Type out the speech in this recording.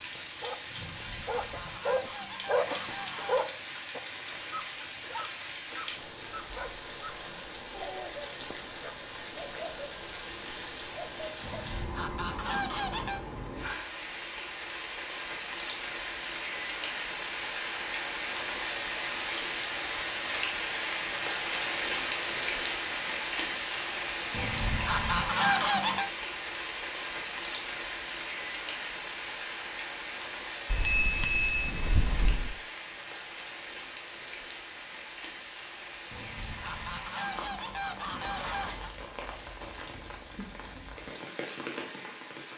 (no speech)